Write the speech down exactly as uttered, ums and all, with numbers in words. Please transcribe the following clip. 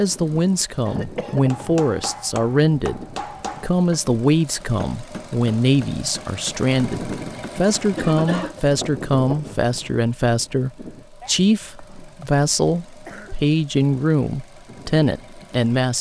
As the winds come when forests are rended, come as the waves come when navies are stranded. Faster come, faster come, faster and faster. Chief, vassal, page and groom, tenant and master.